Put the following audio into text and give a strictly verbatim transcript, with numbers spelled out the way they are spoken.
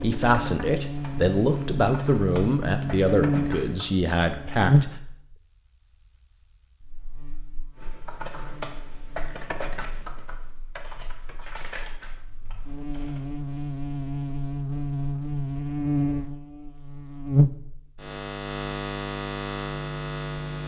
He fastened it, then looked about the room at the other goods he had packed.